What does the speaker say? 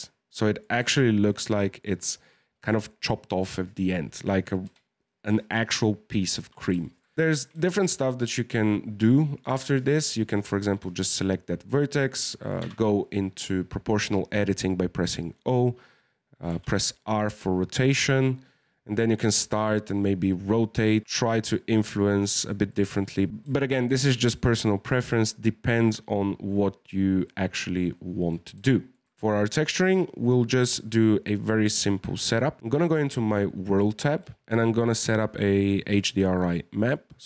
So it actually looks like it's kind of chopped off at the end, like an actual piece of cream. There's different stuff that you can do after this. You can, for example, just select that vertex, go into proportional editing by pressing O, press R for rotation, and then you can start and maybe rotate, try to influence a bit differently. But again, this is just personal preference, depends on what you actually want to do. For our texturing, we'll just do a very simple setup. I'm gonna go into my world tab and I'm gonna set up a HDRI map.